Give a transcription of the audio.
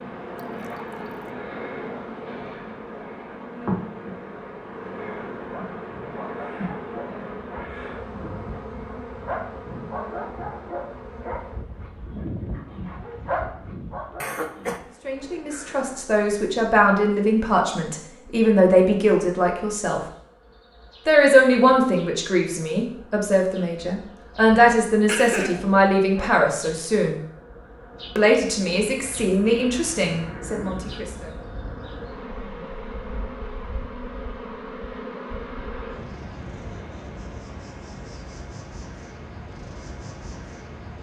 Strangely mistrusts those which are bound in living parchment, even though they be gilded like yourself. There is only one thing which grieves me, observed the Major, and that is the necessity for my leaving Paris so soon. Related to me is exceedingly interesting, said Monte Cristo.